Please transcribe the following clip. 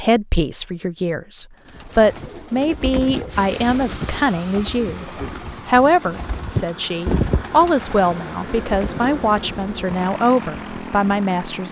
headpiece for your ears, but maybe I am as cunning as you." "However," said she, "all is well now, because my watchments are now over by my master's